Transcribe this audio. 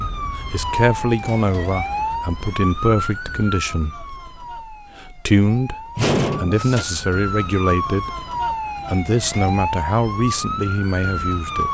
is carefully gone over and put in perfect condition, tuned and if necessary regulated, and this no matter how recently he may have used it.